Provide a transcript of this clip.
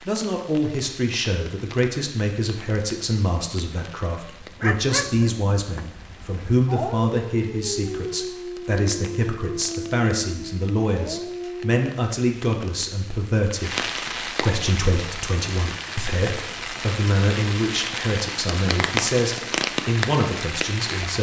Does not all history show that the greatest makers of heretics and masters of that craft were just these wise men, from whom the Father hid his secrets, that is, the hypocrites, the Pharisees, and the lawyers, men utterly godless and perverted? Question 20-21. Prepared of the manner in which heretics are made, he says in one of the questions, in